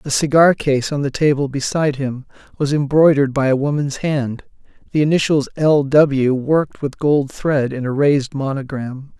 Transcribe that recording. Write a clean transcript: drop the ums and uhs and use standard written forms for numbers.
The cigar case on the table beside him was embroidered by a woman's hand. The initials LW worked with gold thread in a raised monogram.